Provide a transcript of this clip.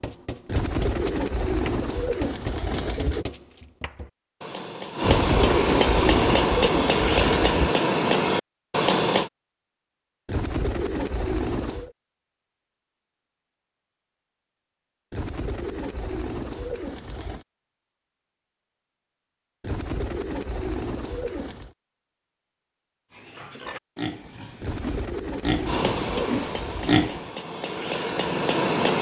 (no speech)